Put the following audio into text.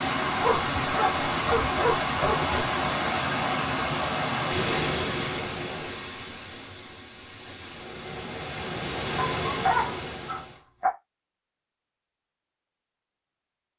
(no speech)